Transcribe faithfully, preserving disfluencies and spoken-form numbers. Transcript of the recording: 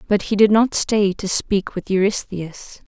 But he did not stay to speak with Eurystheus.